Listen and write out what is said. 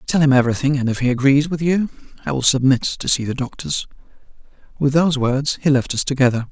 Tell him everything, and if he agrees with you, I will submit to see the doctors." With those words, he left us together.